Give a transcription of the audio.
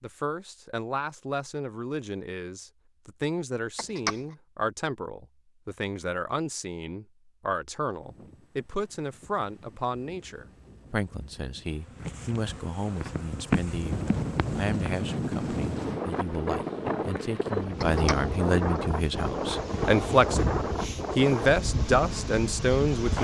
The first and last lesson of religion is, the things that are seen are temporal. The things that are unseen are eternal. It puts an affront upon nature. Franklin, says he, you must go home with me and spend the evening. I am to have some company that you will like. And taking me by the arm, he led me to his house. And flexible, he invests dust and stones with